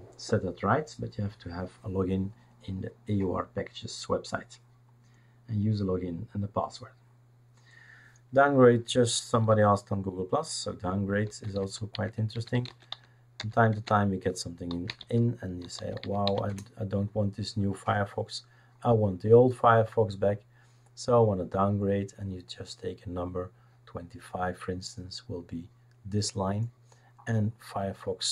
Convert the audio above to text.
set it right, but you have to have a login in the AUR packages website and use the login and the password. Downgrade, just somebody asked on Google+, so downgrades is also quite interesting. From time to time you get something in and you say, wow, I don't want this new Firefox, I want the old Firefox back, so I want to downgrade, and you just take a number, 25 for instance will be this line, and Firefox